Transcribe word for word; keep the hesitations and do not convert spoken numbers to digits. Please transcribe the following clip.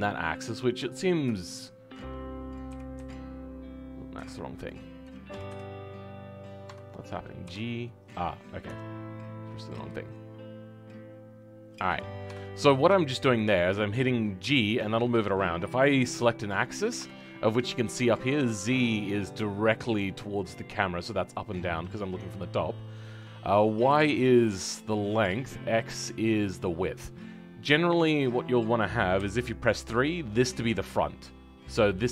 that axis, which it seems... That's the wrong thing. What's happening? G... Ah, okay. It's the wrong thing. Alright. So what I'm just doing there is I'm hitting G, and that'll move it around. If I select an axis, of which you can see up here, Z is directly towards the camera, so that's up and down, because I'm looking from the top. Uh, y is the length, X is the width. Generally, what you'll want to have is if you press three, this to be the front. So this